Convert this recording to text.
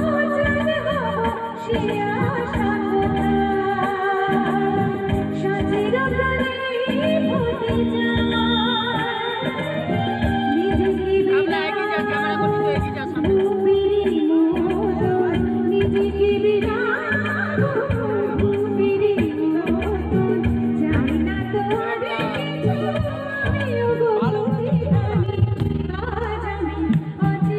(no speech)